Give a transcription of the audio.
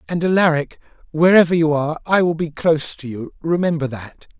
And Alaric, wherever you are, I will be close to you. Remember that.